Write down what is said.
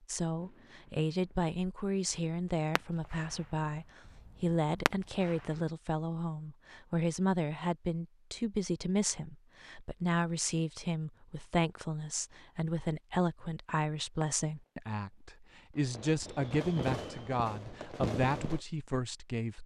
So, aided by inquiries here and there from a passer-by, he led and carried the little fellow home, where his mother had been too busy to miss him, but now received him with thankfulness and with an eloquent Irish blessing. Act is just a giving back to God of that which he first gave